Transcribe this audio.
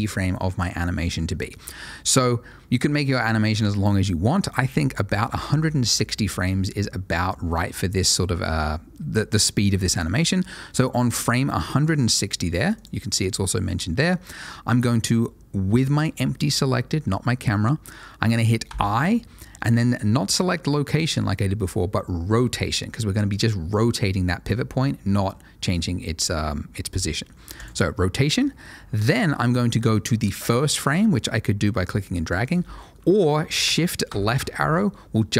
keyframe of my animation to be. So you can make your animation as long as you want. I think about 160 frames is about right for this sort of the speed of this animation. So on frame 160 there, you can see it's also mentioned there, I'm going to, with my empty selected, not my camera, I'm going to hit I, and then not select location like I did before, but rotation, because we're going to be just rotating that pivot point, not changing its position. So rotation. Then I'm going to go to the first frame, which I could do by clicking and dragging, or shift left arrow will just